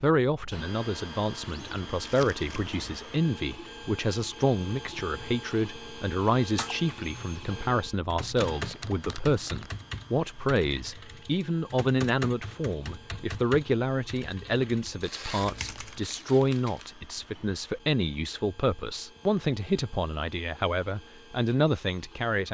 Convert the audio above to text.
Very often another's advancement and prosperity produces envy, which has a strong mixture of hatred and arises chiefly from the comparison of ourselves with the person. What praise, even of an inanimate form, if the regularity and elegance of its parts destroy not its fitness for any useful purpose? One thing to hit upon an idea, however, and another thing to carry it